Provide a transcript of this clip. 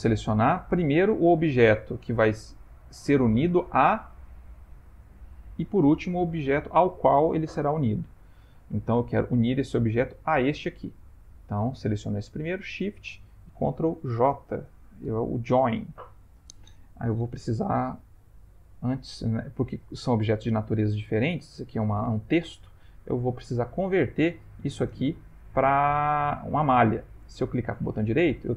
selecionar primeiro o objeto que vai ser unido a e por último o objeto ao qual ele será unido. Então eu quero unir esse objeto a este aqui. Então seleciono esse primeiro, Shift, Ctrl J, o Join. Aí eu vou precisar antes, né, porque são objetos de naturezas diferentes, isso aqui é um texto, eu vou precisar converter isso aqui para uma malha. Se eu clicar com o botão direito, eu